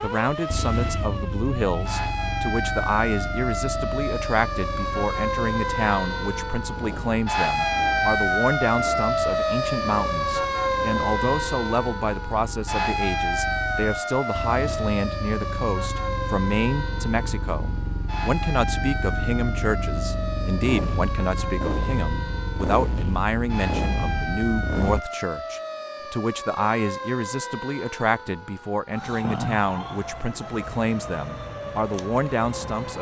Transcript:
the rounded summits of the Blue Hills, to which the eye is irresistibly attracted before entering the town which principally claims them, are the worn-down stumps of ancient mountains, and although so leveled by the process of the ages, they are still the highest land near the coast, from Maine to Mexico. One cannot speak of Hingham churches, indeed one cannot speak of Hingham, without admiring mention of the new North Church, to which the eye is irresistibly attracted before entering the town which principally claims them, are the worn-down stumps